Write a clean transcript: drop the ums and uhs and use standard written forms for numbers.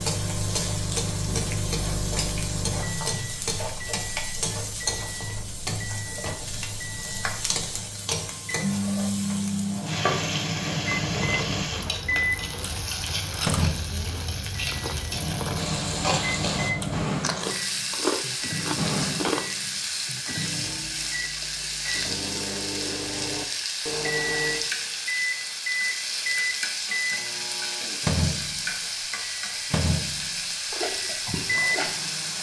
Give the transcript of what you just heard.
(no speech)